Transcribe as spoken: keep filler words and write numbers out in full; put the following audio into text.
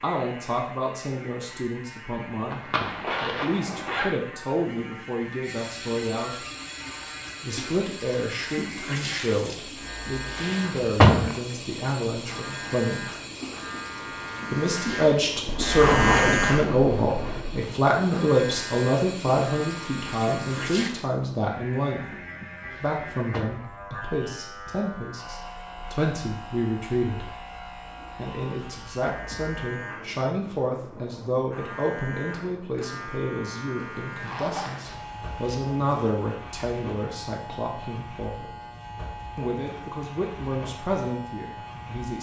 I won't talk about sending your students to pump mud. At least you could have told me before you gave that story out. The split air shrieked and shrilled, with keen barrier against the avalanche of Fleming. The misty-edged circle of the Clement-Noel Hall, a flattened ellipse another five hundred feet high and three times that in length. Back from them, a pace, ten paces, twenty, we retreated. And in its exact center, shining forth as though it opened into a place of pale azure incandescence, was another rectangular cyclopean portal. With it because Whitburn was present here. He's a